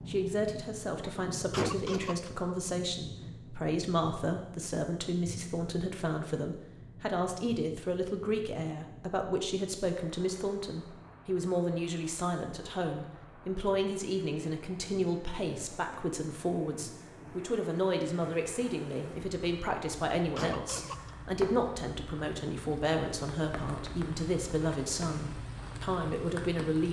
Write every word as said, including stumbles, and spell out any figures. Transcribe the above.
She exerted herself to find subjects of interest for conversation, praised Martha, the servant whom Missus Thornton had found for them, had asked Edith for a little Greek air about which she had spoken to Miss Thornton. He was more than usually silent at home, employing his evenings in a continual pace backwards and forwards, which would have annoyed his mother exceedingly if it had been practised by anyone else, and did not tend to promote any forbearance on her part, even to this beloved son. Time it would have been a relief